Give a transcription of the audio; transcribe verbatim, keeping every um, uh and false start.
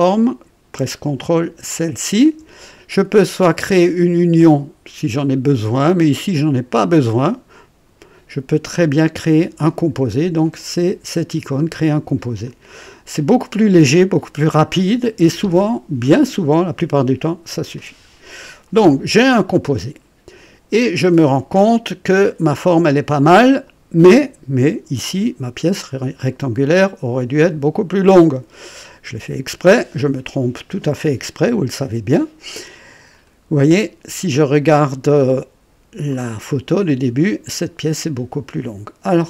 forme, presse contrôle, celle-ci. Je peux soit créer une union si j'en ai besoin, mais ici j'en ai pas besoin. Je peux très bien créer un composé, donc c'est cette icône, créer un composé. C'est beaucoup plus léger, beaucoup plus rapide, et souvent, bien souvent, la plupart du temps, ça suffit. Donc j'ai un composé, et je me rends compte que ma forme elle est pas mal, mais, mais ici ma pièce rectangulaire aurait dû être beaucoup plus longue. Je l'ai fait exprès, je me trompe tout à fait exprès, vous le savez bien. Vous voyez, si je regarde la photo du début, cette pièce est beaucoup plus longue. Alors